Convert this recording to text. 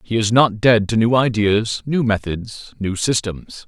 He is not dead to new ideas, new methods, new systems.